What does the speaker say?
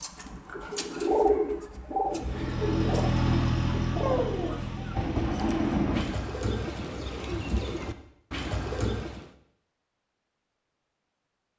(no speech)